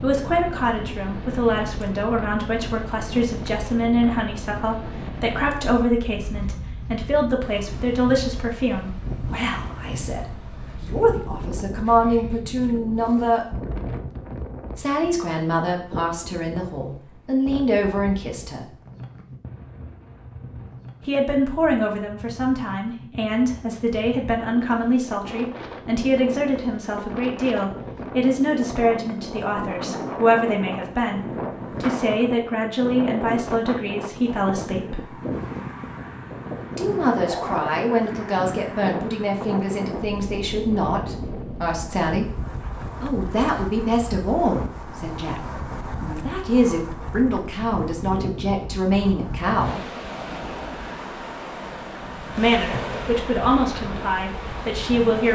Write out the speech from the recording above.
It was quite a cottage room, with a lattice window, around which were clusters of jessamine and honeysuckle that crept over the casement and filled the place with their delicious perfume. "Well," I said, "you're the officer commanding platoon number—" Sally's grandmother passed her in the hall and leaned over and kissed her. He had been poring over them for some time, and, as the day had been uncommonly sultry, and he had exerted himself a great deal, it is no disparagement to the authors, whoever they may have been, to say that gradually and by slow degrees he fell asleep. "Do mothers cry when little girls get burnt putting their fingers into things they should not?" asked Sally. "Oh, that would be best of all," said Jack. "That is, if Brindle Cow does not object to remaining a cow." Manner, which would almost imply that she will hear